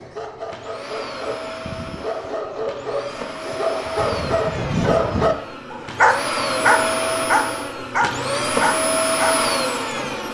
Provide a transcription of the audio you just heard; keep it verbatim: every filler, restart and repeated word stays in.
(no speech)